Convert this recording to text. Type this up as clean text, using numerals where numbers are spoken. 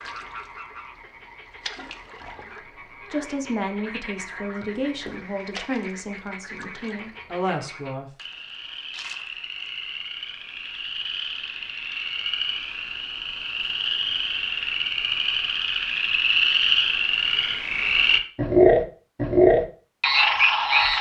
Just as men with a taste for litigation hold attorneys in constant retainer. Alas, wife.